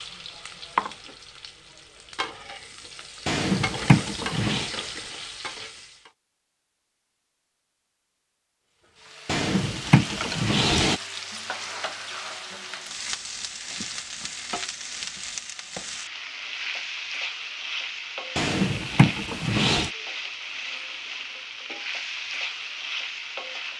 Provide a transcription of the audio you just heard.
(no speech)